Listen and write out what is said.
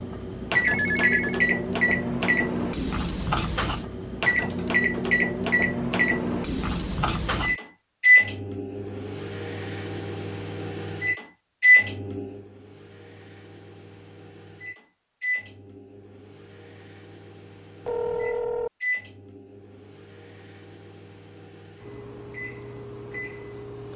(no speech)